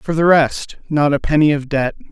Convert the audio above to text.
For the rest, not a penny of debt,